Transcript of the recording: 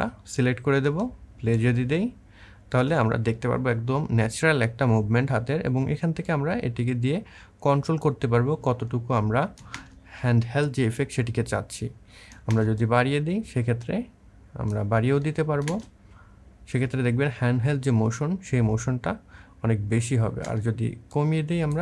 Select করে দেব, play যদি দেই তাহলে আমরা দেখতে পারবো একদম ন্যাচারাল একটা মুভমেন্ট হাতের, এবং এখান থেকে আমরা এটিকে দিয়ে কন্ট্রোল করতে পারবো কতটুকু আমরা হ্যান্ডহেল্ড যে এফেক্ট সেটিকে চাচ্ছি। আমরা যদি বাড়িয়ে দিই সেক্ষেত্রে আমরা বাড়িয়েও দিতে পারবো, সেক্ষেত্রে দেখবেন হ্যান্ডহেল্ড যে মোশন সেই মোশনটা অনেক বেশি হবে। আর যদি কমিয়ে দিই আমরা